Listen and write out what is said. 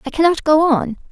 I cannot go on.